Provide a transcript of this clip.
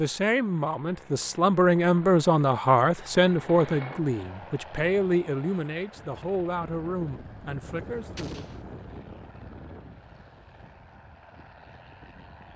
The same moment the slumbering embers on the hearth send forth a gleam which palely illuminates the whole outer room, and flickers through